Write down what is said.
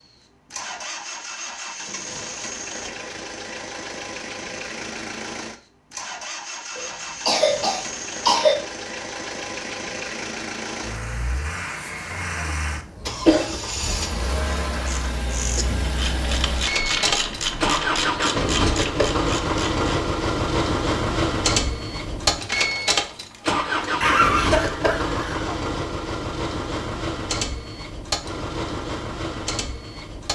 (no speech)